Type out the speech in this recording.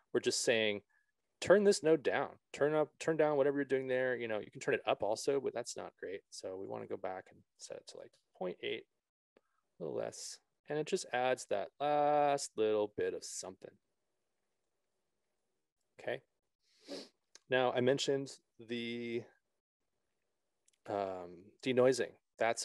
We're just saying, turn this node down, turn down whatever you're doing there. You know, you can turn it up also, but that's not great. So we want to go back and set it to like 0.8, a little less. And it just adds that last little bit of something. Okay. Now I mentioned the denoising. That's